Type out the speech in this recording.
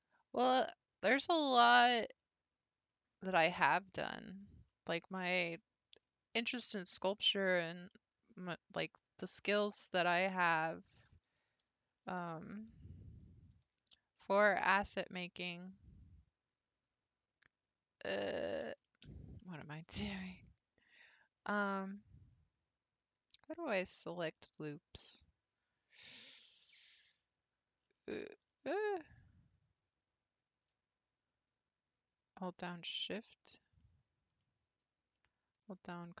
Well, there's a lot that I have done. Like my interest in sculpture and like the skills that I have um, for asset making. Uh, what am I doing? Um, how do I select loops? Hold down Shift. Hold down